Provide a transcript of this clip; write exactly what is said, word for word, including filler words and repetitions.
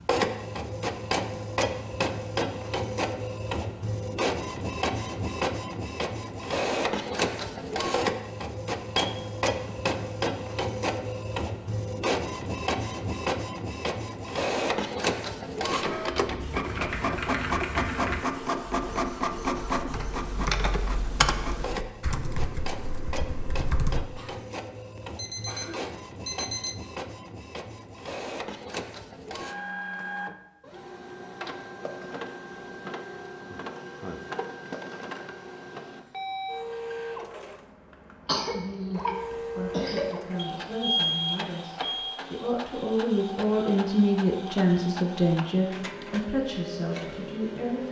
You ought to overlook all intermediate chances of danger and pledge yourself to do everything